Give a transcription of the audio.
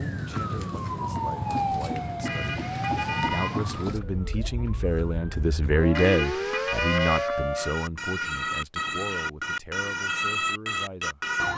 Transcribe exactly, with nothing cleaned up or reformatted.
Enchanted in his life, quiet and steady. Doubtless would have been teaching in Fairyland to this very day, had he not been so unfortunate as to quarrel with the terrible sorceress Ida.